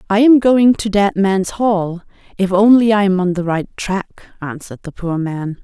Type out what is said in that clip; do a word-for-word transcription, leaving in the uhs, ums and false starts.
"I am going to Dead Man's Hall, if only I am on the right track," answered the poor man.